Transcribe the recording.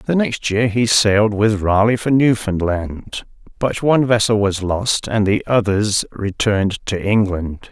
The next year he sailed with Raleigh for Newfoundland, but one vessel was lost and the others returned to England.